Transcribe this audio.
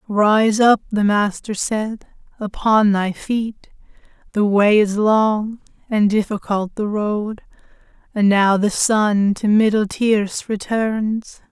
"Rise up," the Master said, "upon thy feet. The way is long, and difficult the road, and now the sun to Middle Tierce returns.